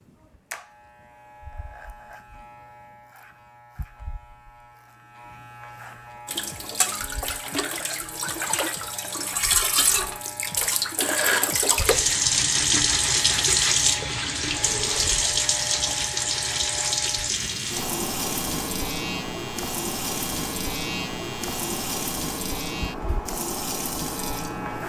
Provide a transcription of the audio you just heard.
(no speech)